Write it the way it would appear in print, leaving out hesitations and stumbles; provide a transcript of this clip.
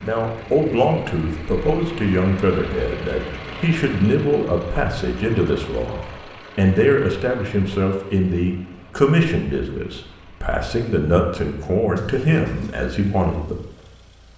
Now, Old Longtooth proposed to young Featherhead that he should nibble a passage into this law, and there establish himself in the commission business, passing the nuts and corn to him as he wanted them.